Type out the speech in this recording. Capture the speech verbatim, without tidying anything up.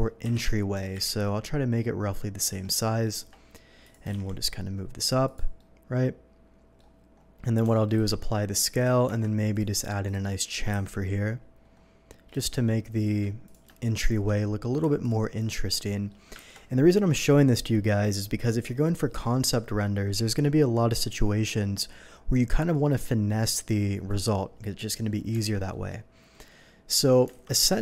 or entryway. So I'll try to make it roughly the same size, and we'll just kind of move this up, right? And then what I'll do is apply the scale, and then maybe just add in a nice chamfer here, just to make the entryway look a little bit more interesting. And the reason I'm showing this to you guys is because if you're going for concept renders, there's going to be a lot of situations where you kind of want to finesse the result. It's just going to be easier that way. So essentially,